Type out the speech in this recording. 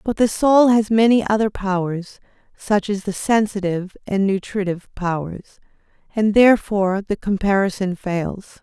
But the soul has many other powers, such as the sensitive and nutritive powers, and therefore the comparison fails.